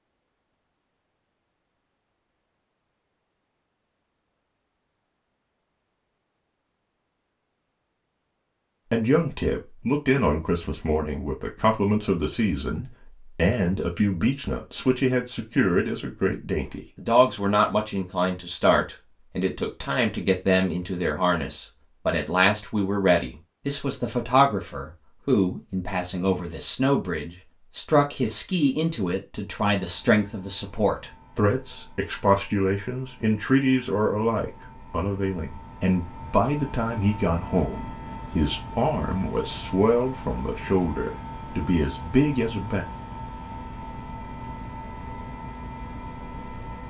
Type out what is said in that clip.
And young Tip looked in on Christmas morning with the compliments of the season and a few beech nuts, which he had secured as a great dainty. The dogs were not much inclined to start, and it took time to get them into their harness. But at last we were ready. This was the photographer, who, in passing over this snow bridge, struck his ski into it to try the strength of the support. Threats, expostulations, entreaties are alike unavailing, and by the time he got home, his arm was swelled from the shoulder to be as big as a bat.